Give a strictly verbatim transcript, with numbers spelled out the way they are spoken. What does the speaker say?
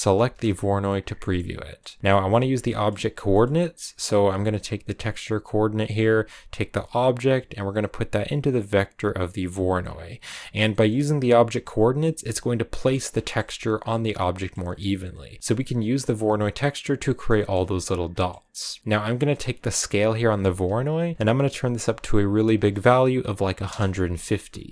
select the Voronoi to preview it. Now I want to use the object coordinates, so I'm going to take the texture coordinate here, take the object, and we're going to put that into the vector of the Voronoi. And by using the object coordinates, it's going to place the texture on the object more evenly. So we can use the Voronoi texture to create all those little dots. Now I'm going to take the scale here on the Voronoi, and I'm going to turn this up to a really big value of like one hundred fifty.